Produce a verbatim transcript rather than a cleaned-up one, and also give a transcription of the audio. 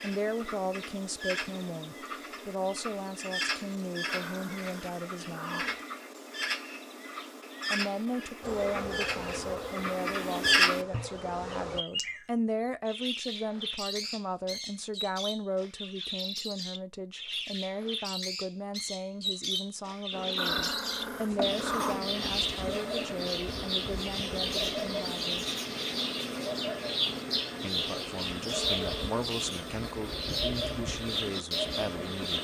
And therewithal the king spake no more, but all Sir Launcelot's king knew for whom he went out of his mind. And then they took the way under the castle, and there they lost the way that Sir Galahad rode. And there everych of them departed from other, and Sir Gawain rode till he came to an hermitage, and there he found the good man saying his evensong of Our Lady. And there Sir Gawain asked harder the charity, and the good man granted it him gladly. Em platform, just in that marvelous mechanical intuition of his was badly needed.